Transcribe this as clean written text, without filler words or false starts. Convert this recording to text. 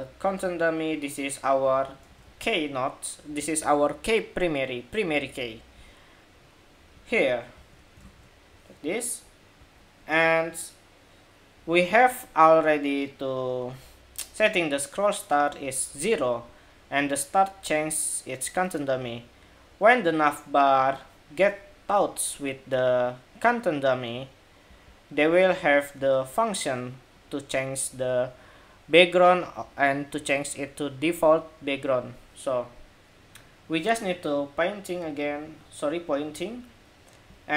constant dummy. This is our K notes. This is our K primary K. Here, like this, and we have already to setting the scroll start is 0, and the start change is content dummy. When the navbar get touched with the content dummy, they will have the function to change the background and to change it to default background. So we just need to pointing again, pointing,